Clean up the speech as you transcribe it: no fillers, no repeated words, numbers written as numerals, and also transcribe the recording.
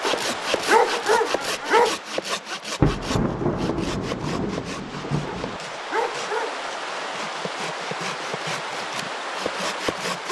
(no speech)